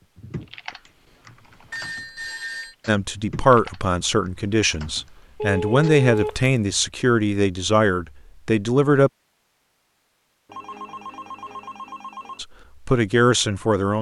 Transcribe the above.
them to depart upon certain conditions. And when they had obtained the security they desired, they delivered up, put a garrison for their own